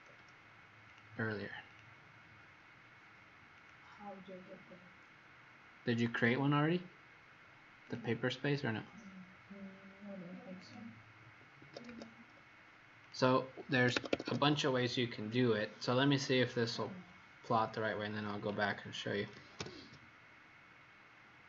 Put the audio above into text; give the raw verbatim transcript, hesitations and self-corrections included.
earlier. How did you get there? Did you create one already? The paper space or no? Mm-hmm. I don't think so. So there's a bunch of ways you can do it. So let me see if this will plot the right way, and then I'll go back and show you.